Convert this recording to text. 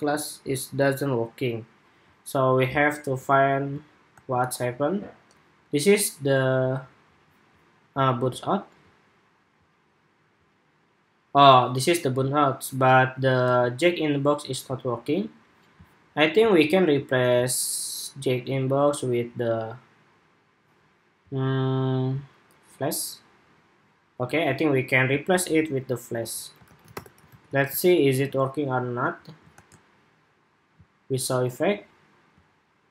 class doesn't working. So we have to find what's happened. This is the boot out. Oh, this is the boot out, but the Jack in the Box is not working. I think we can replace Jack in the Box with the Flash. Okay, I think we can replace it with the Flash. Let's see, is it working or not? Visual effect.